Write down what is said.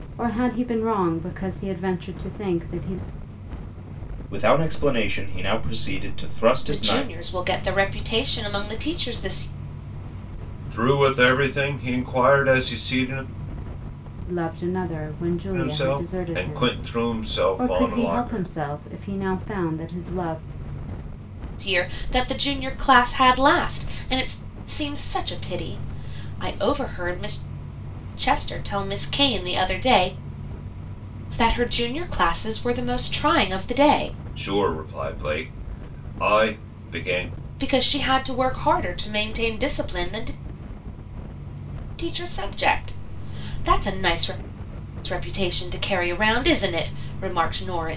Or had he been wrong because he had ventured to think that he... Without explanation, he now proceeded to thrust his knife... The juniors will get their reputation among the teachers this year. Through with everything, he inquired as he seated him. Loved another when Julia had deserted him. And Quentin threw himself on the locker. Or could he help himself if he now found that his love... year that the junior class had last, and it seems such a pity. I overheard Miss Chester tell Miss Kane the other day that her junior classes were the most trying of the day. Sure, replied Blake. I began... Because she had to work harder to maintain discipline than to teach her subject. That's a nice reputation to carry around, isn't it? Remarked Nora